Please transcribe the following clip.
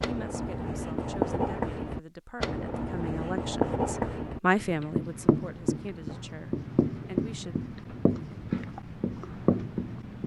He must get himself chosen deputy for the department at the coming elections. My family would support his candidature, and we should